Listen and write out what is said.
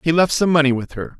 He left some money with her.